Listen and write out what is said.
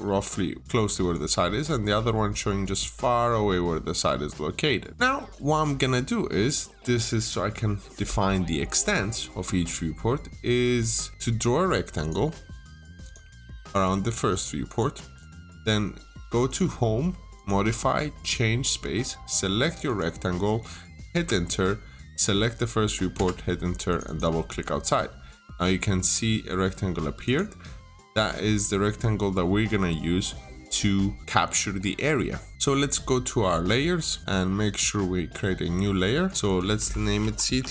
roughly closely where the side is, and the other one showing just far away where the side is located. Now, what I'm gonna do is, this is so I can define the extent of each viewport, is to draw a rectangle around the first viewport, then go to Home, Modify, Change Space, select your rectangle, hit Enter, select the first viewport, hit Enter, and double click outside. Now you can see a rectangle appeared. That is the rectangle that we're gonna use to capture the area. So let's go to our layers and make sure we create a new layer. So let's name it CT